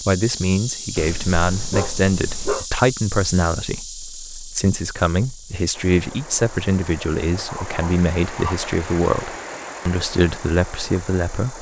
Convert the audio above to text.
By this means he gave to man an extended, Titan personality. Since his coming, the history of each separate individual is, or can be made, the history of the world. Understood the leprosy of the leper,